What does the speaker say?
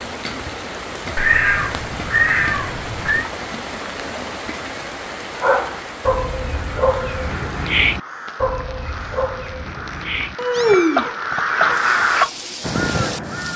(no speech)